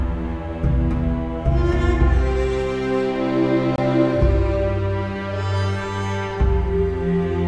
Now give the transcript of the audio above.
(no speech)